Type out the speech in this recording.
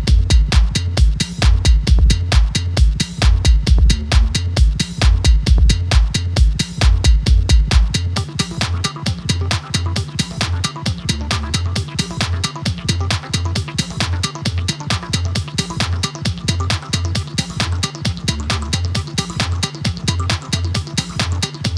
(no speech)